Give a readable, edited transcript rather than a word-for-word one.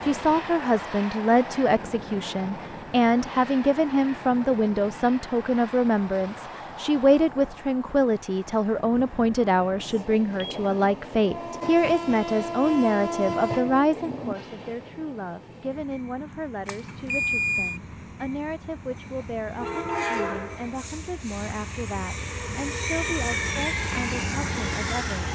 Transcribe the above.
She saw her husband led to execution, and, having given him from the window some token of remembrance, she waited with tranquillity till her own appointed hour should bring her to a like fate. Here is Meta's own narrative of the rise and course of their true love, given in one of her letters to Richardson, a narrative which will bear 100 readings and 100 more after that, and still be as fresh and as touching as ever.